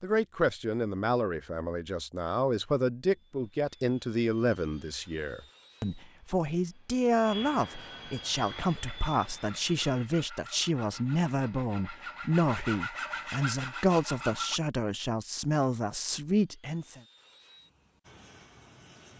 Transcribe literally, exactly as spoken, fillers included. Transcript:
The great question in the Mallory family just now is whether Dick will get into the eleven this year. For his dear love, it shall come to pass that she shall wish that she was never born, nor he, and the gods of the shadow shall smell the sweet incense.